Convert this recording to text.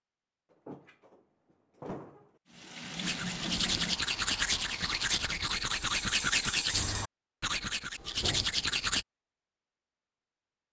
(no speech)